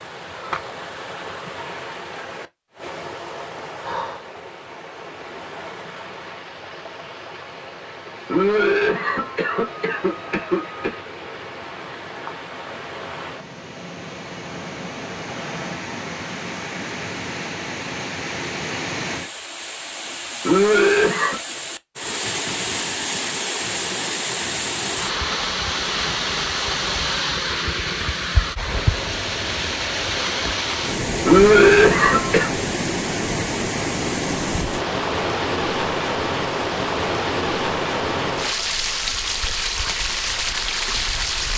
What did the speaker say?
(no speech)